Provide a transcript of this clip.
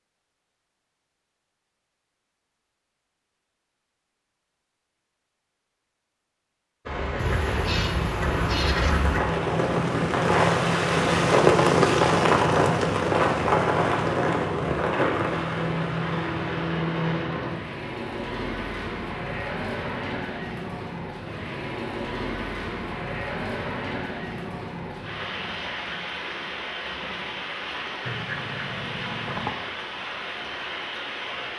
(no speech)